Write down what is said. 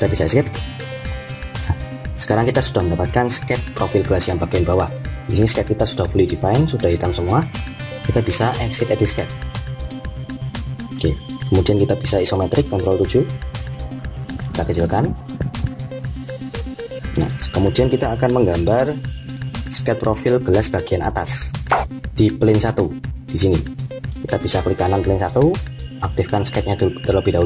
Kita bisa escape. Nah, sekarang kita sudah mendapatkan sketch profil kelas yang bagian bawah. Di sini sketch kita sudah fully define, sudah hitam semua. Kita bisa exit edit sketch. Oke, kemudian kita bisa isometric, Ctrl 7. Kita kecilkan. Nah, kemudian kita akan menggambar sketch profil gelas bagian atas di plane 1 di sini. Kita bisa klik kanan plane 1, aktifkan sketchnya terlebih dahulu.